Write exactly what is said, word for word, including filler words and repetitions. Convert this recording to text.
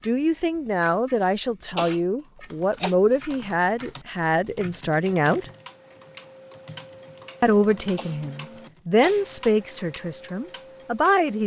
Do you think now that I shall tell you what motive he had had in starting out? Had overtaken him. Then spake Sir Tristram, Abide, he